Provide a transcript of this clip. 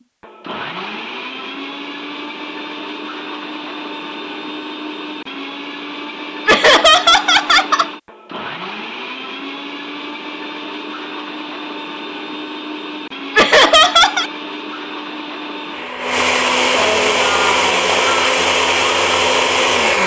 (no speech)